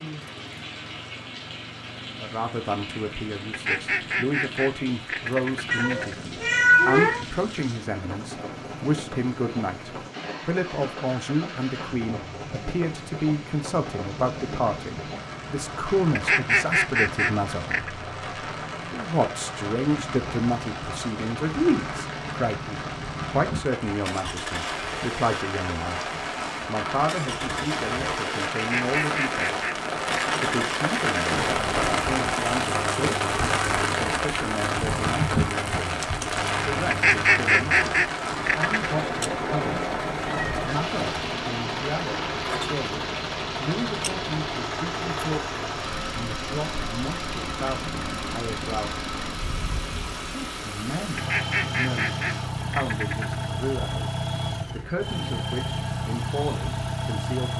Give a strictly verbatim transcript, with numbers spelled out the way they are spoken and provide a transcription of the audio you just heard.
rather than to appear useless, Louis the fourteenth rose immediately, and, approaching his eminence, wished him good night. Philip of Anjou and the Queen appeared to be consulting about departing. This coolness exasperated Mazarin. "What strange diplomatic proceedings are these?" cried he. "Quite certain, your Majesty," replied the young man. "My father has received a letter containing all the details. It is she the name that King's land is so and Christian men for the matter of the rest is to the matter. And what other matter and the other story. Louis the fourteenth was deeply caught in the drop must be about higher ground. Men murmured, pounded his rear, the curtains of which, in falling, concealed